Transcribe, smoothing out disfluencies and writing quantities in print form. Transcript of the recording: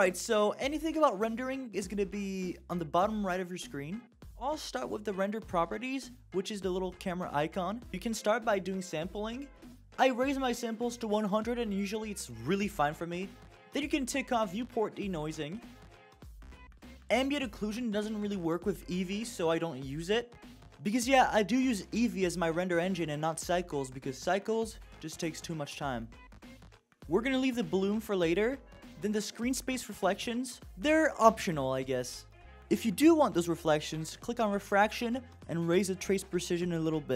Alright, so anything about rendering is going to be on the bottom right of your screen. I'll start with the render properties, which is the little camera icon. You can start by doing sampling. I raise my samples to 100 and usually it's really fine for me. Then you can tick off viewport denoising. Ambient occlusion doesn't really work with Eevee, so I don't use it. Because yeah, I do use Eevee as my render engine and not Cycles, because Cycles just takes too much time. We're going to leave the bloom for later. Then the screen space reflections, they're optional, I guess. If you do want those reflections, click on refraction and raise the trace precision a little bit.